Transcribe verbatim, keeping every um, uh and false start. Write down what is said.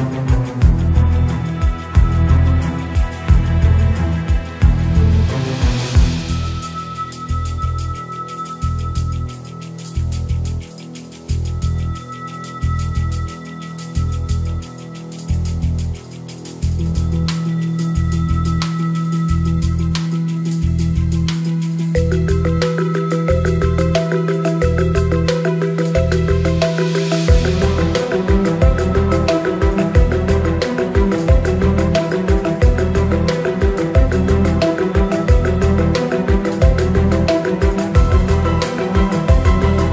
(no speech)